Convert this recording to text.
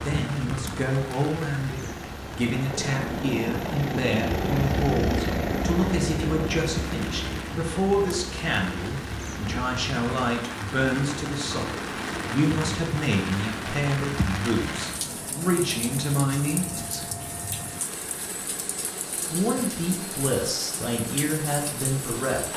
Then you must go all round it, giving a tap here and there on the walls to look as if you had just finished, before this candle, which I shall light, burns to the socket. You must have made me a pair of boots reaching to my knees. One deep bliss thine ear hath been bereft,